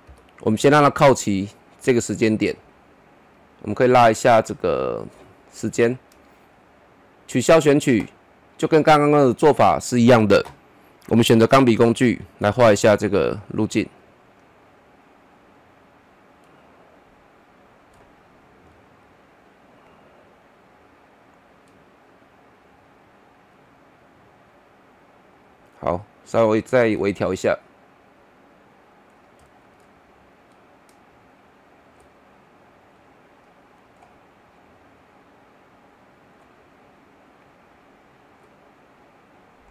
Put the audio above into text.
我们先让它靠齐这个时间点，我们可以拉一下这个时间，取消选取，就跟刚刚的做法是一样的。我们选择钢笔工具来画一下这个路径。好，稍微再微调一下。